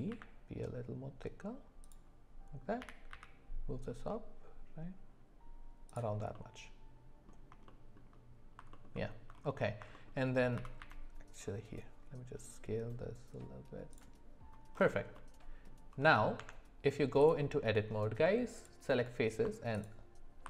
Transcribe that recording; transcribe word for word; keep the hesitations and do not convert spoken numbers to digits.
be a little more thicker. Okay, move this up, right, around that much. Yeah, okay, and then actually here, let me just scale this a little bit. Perfect. Now if you go into edit mode, guys, select faces and